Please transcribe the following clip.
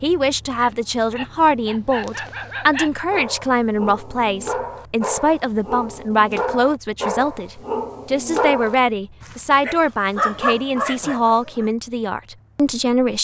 He wished to have the children hardy and bold, and encouraged climbing in rough plays, in spite of the bumps and ragged clothes which resulted. Just as they were ready, the side door banged and Katie and Cece Hall came into the yard. Generation